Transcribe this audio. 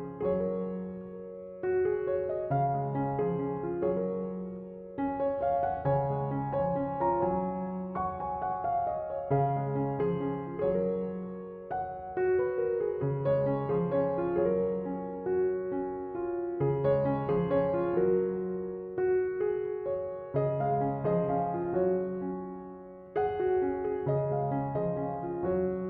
(no speech)